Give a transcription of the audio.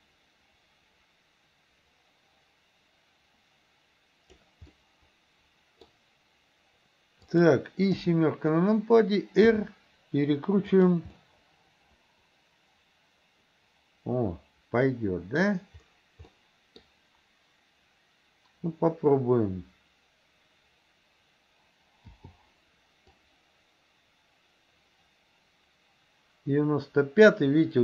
Так, и семерка на нампаде, R, перекручиваем. О, пойдет, да? Ну, попробуем. И 95-й, видите,